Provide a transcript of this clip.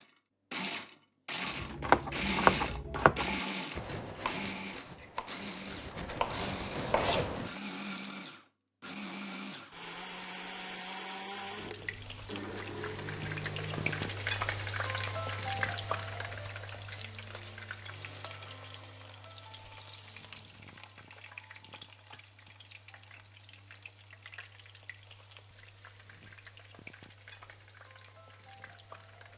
(no speech)